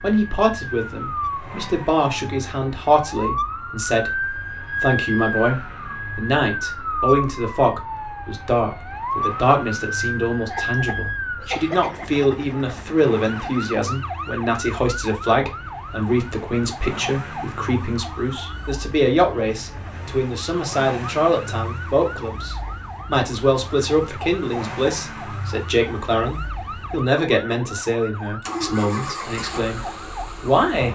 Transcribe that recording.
When he parted with them, Mr. Barr shook his hand heartily and said, "Thank you, my boy." The night, owing to the fog, was dark, with a darkness that seemed almost tangible. She did not feel even a thrill of enthusiasm when Natty hoisted a flag and wreathed the Queen's picture with creeping spruce. There's to be a yacht race between the Summerside and Charlottetown boat clubs. "Might as well split her up for kindlings, Bliss," said Jake McLaren. "You'll never get men to sail in her." This moment, and exclaimed, "Why?"